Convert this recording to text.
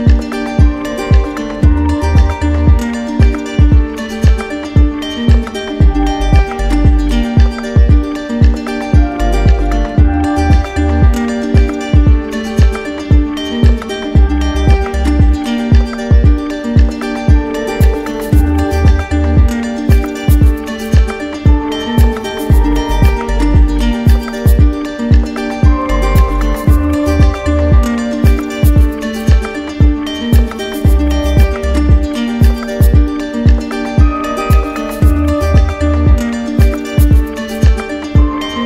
(no speech)